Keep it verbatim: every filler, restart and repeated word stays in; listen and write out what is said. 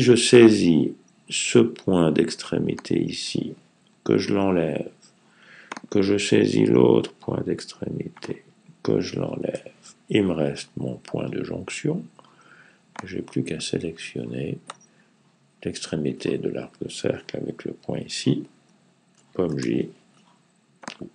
Je saisis ce point d'extrémité ici, que je l'enlève, que je saisis l'autre point d'extrémité, que je l'enlève, il me reste mon point de jonction. Je n'ai plus qu'à sélectionner l'extrémité de l'arc de cercle avec le point ici, pomme J,